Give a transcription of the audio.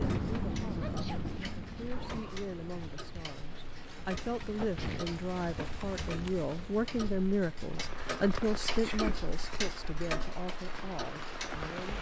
Clear sweet wind among the stars, I felt the lift and drive of heart and will Working their miracles, until Spent muscles tense again to offer all, And then